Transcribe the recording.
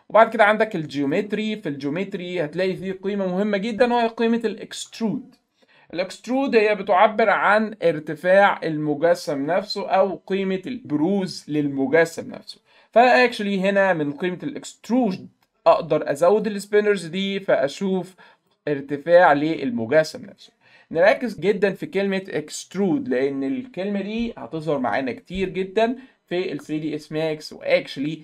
وبعد كده عندك الجيومتري. في الجيومتري هتلاقي فيه قيمة مهمة جدا وهي قيمة الاكسترود. الاكسترود هي بتعبر عن ارتفاع المجسم نفسه او قيمة البروز للمجسم نفسه. فاكشلي هنا من قيمة الاكسترود اقدر ازود السبينرز دي فاشوف ارتفاع للمجسم نفسه. نركز جدا في كلمة اكسترود لان الكلمة دي هتظهر معانا كتير جدا في ال 3ds Max واكشلي